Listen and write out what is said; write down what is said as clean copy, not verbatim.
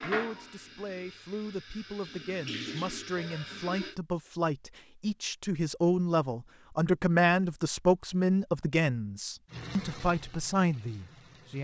Through its display flew the people of the Gens, mustering in flight above flight, each to his own level, under command of the spokesman of the Gens. "To fight beside thee,"